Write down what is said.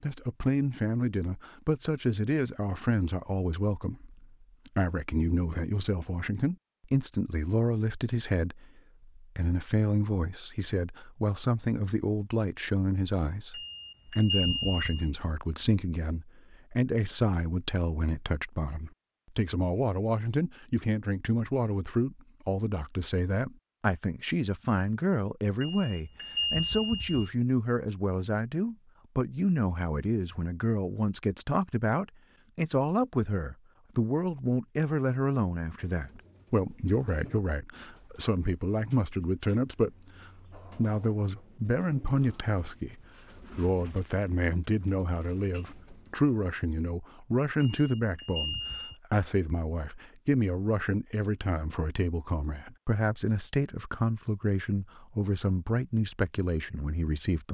Just a plain family dinner, but such as it is, our friends are always welcome. I reckon you know that yourself, Washington." Instantly Laura lifted his head, and in a failing voice he said, while something of the old light shone in his eyes, and then Washington's heart would sink again, and a sigh would tell when it touched bottom. "Take some more water, Washington. You can't drink too much water with fruit. All the doctors say that." "I think she's a fine girl every way, and so would you if you knew her as well as I do. But you know how it is when a girl once gets talked about. It's all up with her. The world won't ever let her alone after that." "Well, you're right. Some people like mustard with turnips, but now there was Baron Poniatowski. Lord, but that man did know how to live. True Russian, you know, Russian to the backbone. I say to my wife, give me a Russian every time for a table comrade." Perhaps in a state of conflagration over some bright new speculation when he received them.